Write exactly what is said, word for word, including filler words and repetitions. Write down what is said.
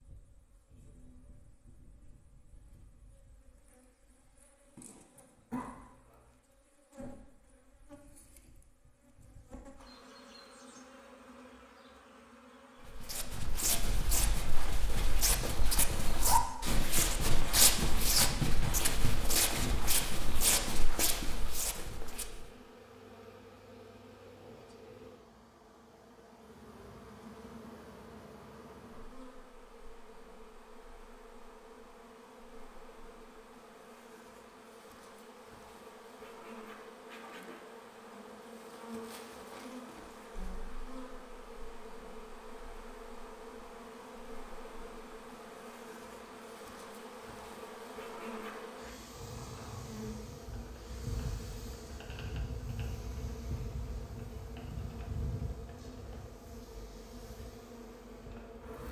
(no speech)